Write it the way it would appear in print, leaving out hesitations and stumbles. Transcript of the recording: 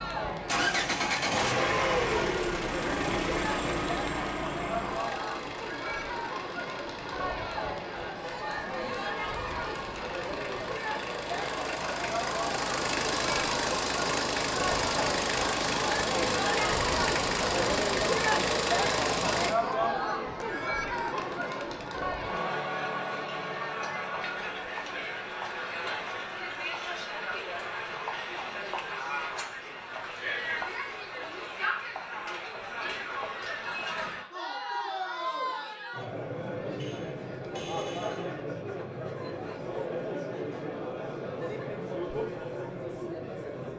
(no speech)